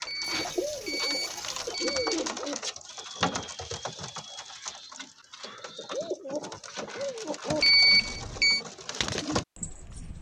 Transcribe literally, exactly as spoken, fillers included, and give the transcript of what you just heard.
(no speech)